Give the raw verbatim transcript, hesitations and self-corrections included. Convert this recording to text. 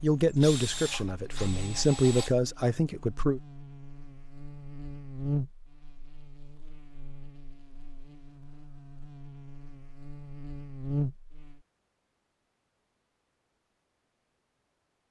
You'll get no description of it from me, simply because I think it would prove...